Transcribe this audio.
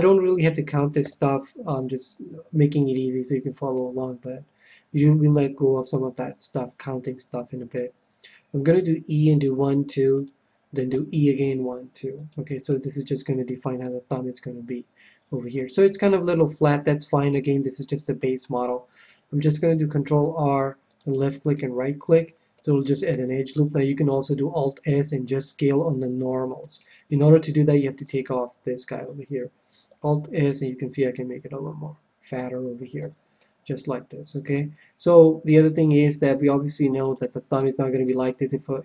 I don't really have to count this stuff. I'm just making it easy so you can follow along, but we'll let go of some of that stuff, counting stuff, in a bit. I'm going to do E and do 1, 2, then do E again, 1, 2. Okay, so this is just going to define how the thumb is going to be over here. So it's kind of a little flat, that's fine. Again, this is just a base model. I'm just going to do Control R and left click and right click. So we'll just add an edge loop. Now you can also do Alt S and just scale on the normals. In order to do that, you have to take off this guy over here. Alt S, and you can see I can make it a little more fatter over here, just like this. Okay. So the other thing is that we obviously know that the thumb is not going to be like this.